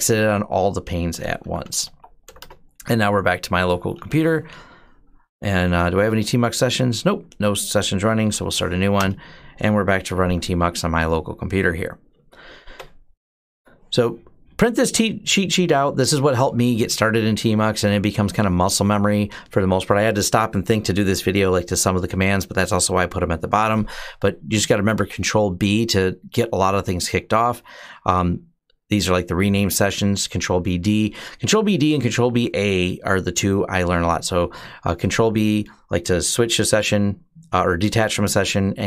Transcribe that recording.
exited on all the panes at once. And now we're back to my local computer. And do I have any TMUX sessions? Nope, no sessions running, so we'll start a new one. And we're back to running TMUX on my local computer here. So print this cheat sheet out. This is what helped me get started in TMUX, and it becomes kind of muscle memory for the most part. I had to stop and think to do this video, like to some of the commands, but that's also why I put them at the bottom. But you just got to remember Control-B to get a lot of things kicked off. These are like the rename sessions, Control-B-D. Control-B-D and Control-B-A are the two I learn a lot. So Control-B, like to switch a session or detach from a session, and